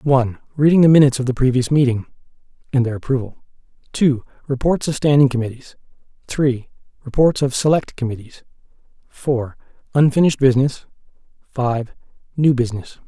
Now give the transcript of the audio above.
1. Reading the minutes of the previous meeting and their approval. 2. Reports of standing committees. 3. Reports of select committees. 4. Unfinished business. 5. New business.